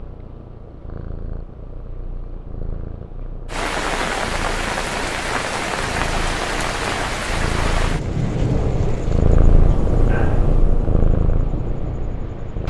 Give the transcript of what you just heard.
(no speech)